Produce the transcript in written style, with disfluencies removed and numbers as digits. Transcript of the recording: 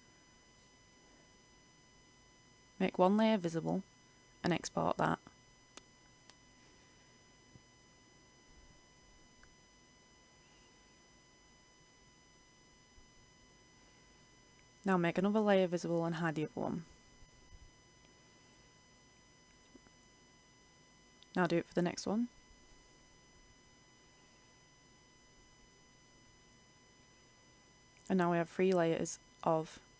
Make one layer visible and export that. Now make another layer visible and hide the other one. Now do it for the next one. And now we have 3 layers of